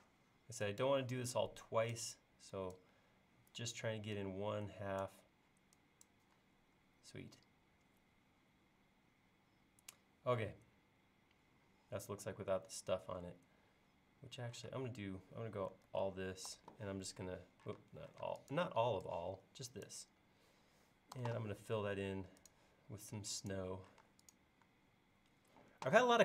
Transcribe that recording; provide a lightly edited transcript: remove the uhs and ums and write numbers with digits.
I said I don't want to do this all twice, so just trying to get in 1/2. Sweet. Okay, that looks like without the stuff on it. Which actually I'm gonna go all this, and I'm just gonna, not all of all, just this. And I'm gonna fill that in with some snow. I've had a lot of